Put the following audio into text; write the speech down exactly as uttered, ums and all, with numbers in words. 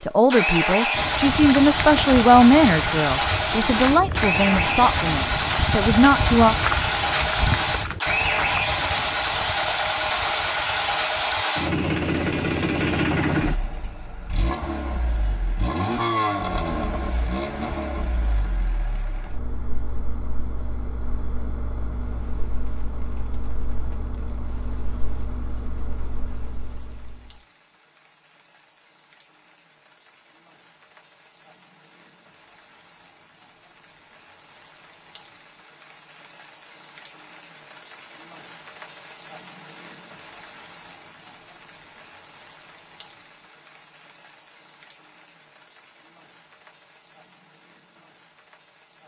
To older people, she seemed an especially well-mannered girl, with a delightful vein of thoughtfulness that was not too often.